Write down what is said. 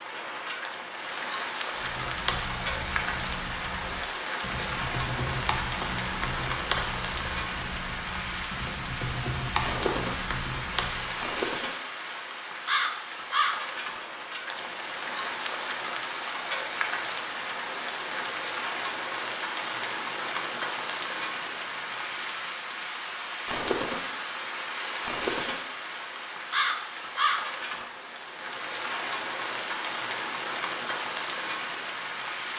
(no speech)